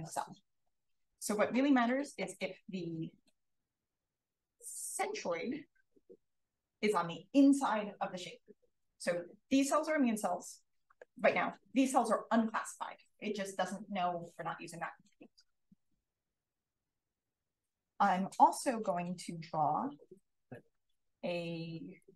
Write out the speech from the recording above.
cell. So what really matters is if the centroid is on the inside of the shape. So these cells are immune cells. Right now, these cells are unclassified. It just doesn't know, we're not using that. I'm also going to draw a